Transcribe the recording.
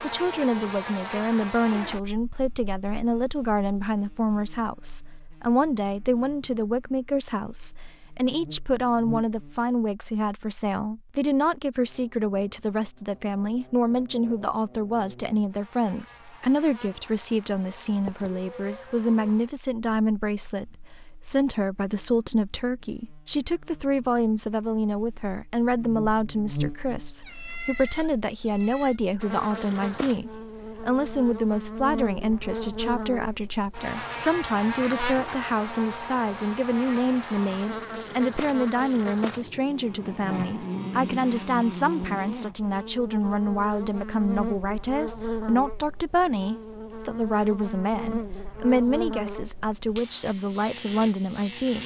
The children of the wig-maker and the burning children played together in a little garden behind the former's house, and one day they went into the wig-maker's house, and each put on one of the fine wigs he had for sale. They did not give her secret away to the rest of the family, nor mention who the author was to any of their friends. Another gift received on the scene of her labors was the magnificent diamond bracelet sent her by the Sultan of Turkey. She took the 3 volumes of Evelina with her and read them aloud to Mr. Crisp, who pretended that he had no idea who the author might be, and listened with the most flattering interest to chapter after chapter. Sometimes he would appear at the house in disguise and give a new name to the maid, and appear in the dining room as a stranger to the family. I can understand some parents letting their children run wild and become novel writers, but not Dr. Burney. That the writer was a man, amid many guesses as to which of the lights of London it might be.